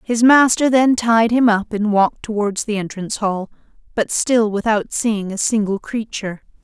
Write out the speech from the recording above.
His master then tied him up and walked towards the entrance hall, but still without seeing a single creature.